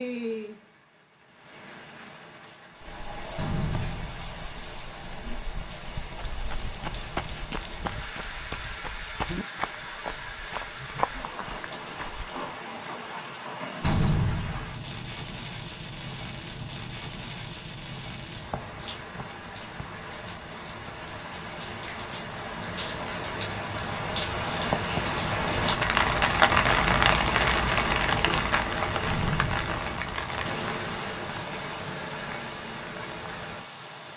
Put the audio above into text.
(no speech)